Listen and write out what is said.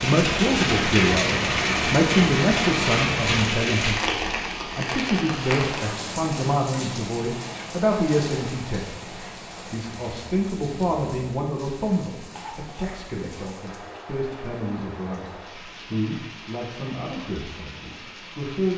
most plausible theory, making the natural son of an Italian priest. I pictured his birth at San Germano in Savoy about the year 1710. His ostensible father being one Rotondo, a tax collector of the first families of Verona, who, like some other Flemish families, preferred